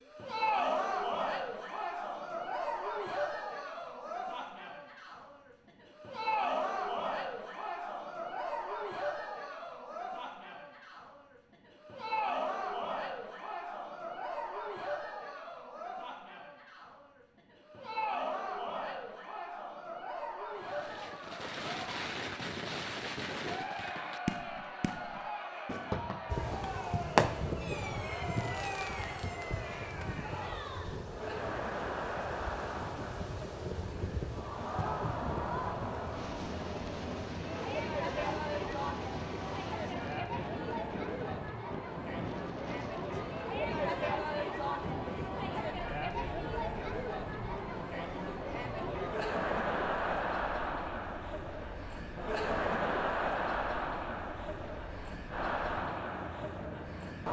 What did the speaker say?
(no speech)